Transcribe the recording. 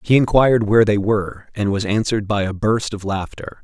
He inquired where they were and was answered by a burst of laughter.